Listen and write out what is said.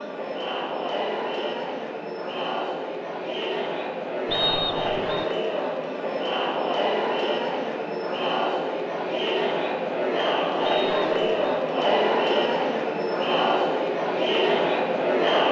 (no speech)